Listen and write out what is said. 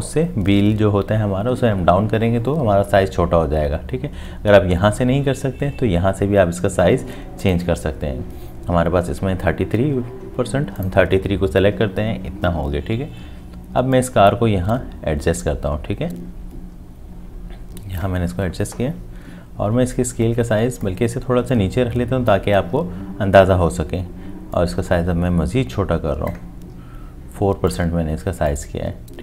उससे व्हील जो होता है हमारा उसे हम डाउन करेंगे तो हमारा साइज़ छोटा हो जाएगा। ठीक है, अगर आप यहाँ से नहीं कर सकते तो यहाँ से भी आप इसका साइज़ चेंज कर सकते हैं। हमारे पास इसमें 33%, हम 33 को सेलेक्ट करते हैं, इतना हो गया। ठीक है, अब मैं इस कार को यहाँ एडजस्ट करता हूँ। ठीक है, यहाँ मैंने इसको एडजस्ट किया और मैं इसके स्केल का साइज़ बल्कि इसे थोड़ा सा नीचे रख लेता हूँ ताकि आपको अंदाज़ा हो सके। और इसका साइज़ अब मैं मज़ीद छोटा कर रहा हूँ, 4% मैंने इसका साइज़ किया है।